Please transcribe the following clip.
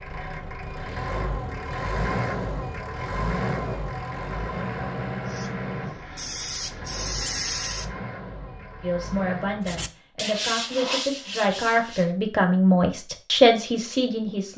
Feels more abundant, and the calculus of his dry character becoming moist, sheds his seed in his